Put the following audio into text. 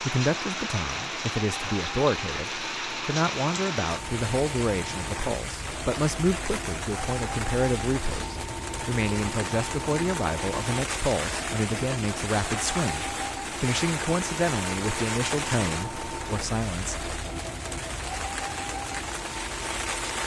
The conductor's baton, if it is to be authoritative, cannot wander about through the whole duration of the pulse, but must move quickly to a point of comparative repose, remaining until just before the arrival of the next pulse when it again makes a rapid swing, finishing coincidentally with the initial tone or silence.